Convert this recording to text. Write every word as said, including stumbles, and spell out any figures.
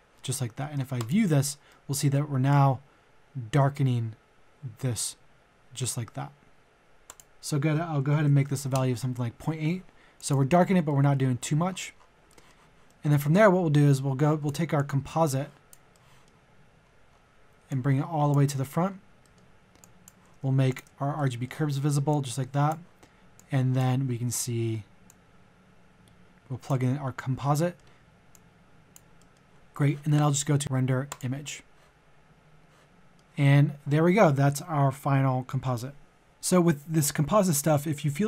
just like that. And if I view this, we'll see that we're now darkening this just like that. So good, I'll go ahead and make this a value of something like zero point eight. So we're darkening it, but we're not doing too much. And then from there, what we'll do is we'll go, we'll take our composite and bring it all the way to the front. We'll make our R G B curves visible just like that. And then we can see, we'll plug in our composite. Great, and then I'll just go to render image. And there we go, that's our final composite. So with this composite stuff, if you feel